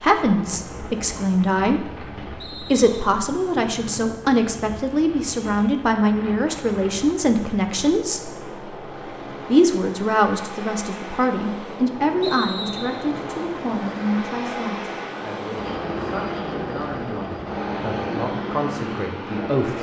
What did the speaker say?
"Heavens!" exclaimed I. "Is it possible that I should so unexpectedly be surrounded by my nearest relations and connections?" These words roused the rest of the party, and every eye was directed to the corner in which I sat. "Such a conundrum does not consecrate the oaths